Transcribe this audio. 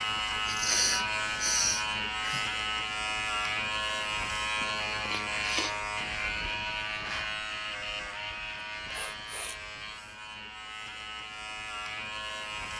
(no speech)